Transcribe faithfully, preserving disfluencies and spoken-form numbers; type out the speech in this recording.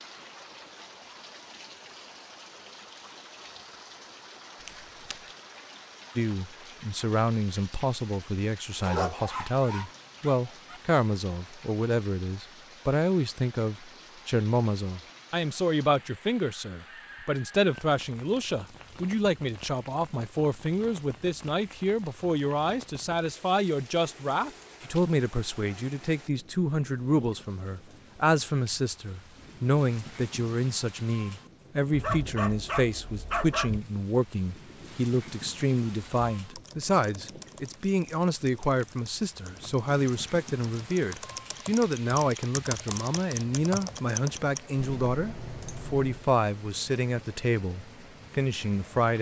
View in surroundings impossible for the exercise of hospitality, well, Karamazov, or whatever it is, but I always think of Chernomazov. I am sorry about your finger, sir, but instead of thrashing Ilusha, would you like me to chop off my four fingers with this knife here before your eyes to satisfy your just wrath? He told me to persuade you to take these two hundred rubles from her, as from a sister, knowing that you were in such need. Every feature in his face was twitching and working. He looked extremely defiant. Besides, it's being honestly acquired from a sister, so highly respected and revered. Do you know that now I can look after Mama and Nina, my hunchback angel daughter? forty-five was sitting at the table, finishing the fried